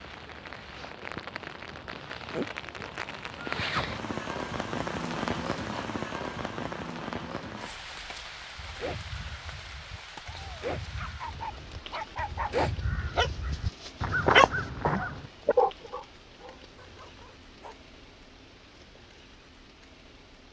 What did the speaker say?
(no speech)